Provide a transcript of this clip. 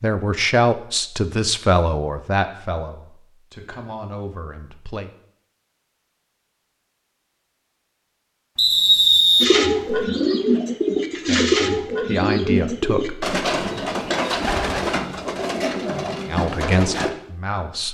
There were shouts to this fellow or that fellow to come on over and play. The idea took. Out against Mouse